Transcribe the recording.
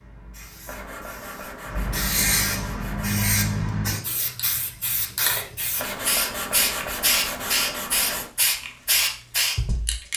(no speech)